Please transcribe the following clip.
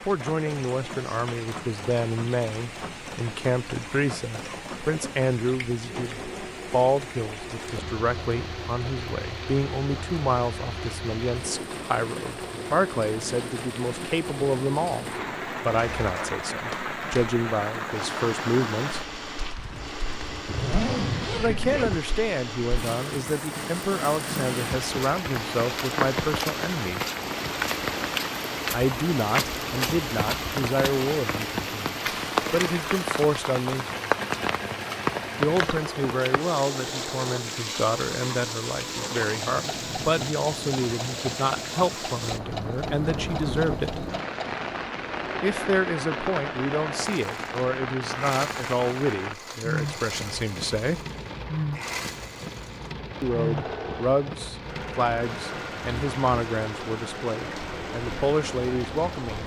Before joining the Western Army, which was then in May, encamped at Drissa, Prince Andrew visited Bald Hills, which was directly on his way, being only 2 miles off the Smolensk high road. Barclay is said to be the most capable of them all, but I cannot say so, judging by his first movements. What I can't understand, he went on, is that the Emperor Alexander has surrounded himself with my personal enemies. I do not, and did not, desire war, but it has been forced on me. The old prince knew very well that he tormented his daughter and that her life was very hard, but he also knew that he could not help tormenting her and that she deserved it. If there is a point, we don't see it, or it is not at all witty, their expressions seem to say. Road, rugs, flags, and his monograms were displayed, and the Polish ladies welcoming him